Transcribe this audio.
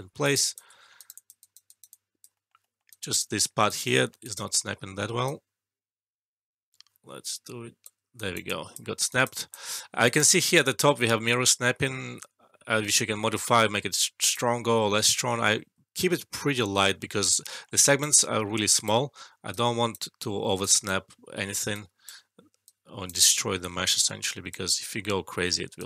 in place. Just this part here is not snapping that well. Let's do it. There we go. It got snapped. I can see here at the top we have mirror snapping, which you can modify, make it stronger or less strong. I keep it pretty light because the segments are really small. I don't want to over snap anything or destroy the mesh essentially, because if you go crazy it will